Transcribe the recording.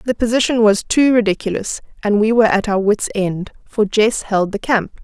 The position was too ridiculous, and we were at our wits' end, for Jess held the camp.